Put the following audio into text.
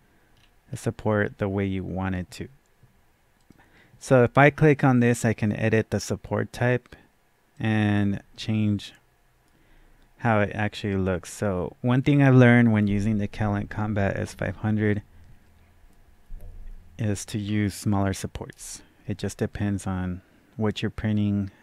support the way you want it to. So if I click on this, I can edit the support type and change how it actually looks. So one thing I've learned when using the Kalen Combat S500 is to use smaller supports. It just depends on what you're printing